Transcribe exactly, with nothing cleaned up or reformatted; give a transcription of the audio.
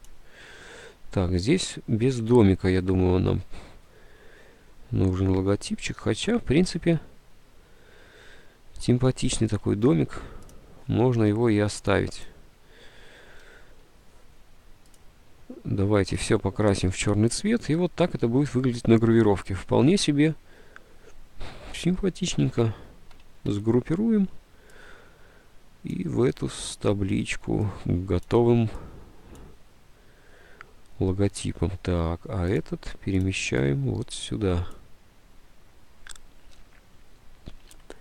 Так, здесь без домика, я думаю, нам нужен логотипчик. Хотя, в принципе, симпатичный такой домик. Можно его и оставить. Давайте все покрасим в черный цвет. И вот так это будет выглядеть на гравировке. Вполне себе симпатичненько. Сгруппируем. И в эту табличку готовым логотипом. Так, а этот перемещаем вот сюда.